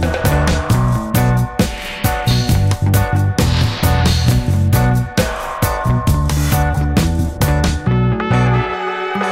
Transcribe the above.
(no speech)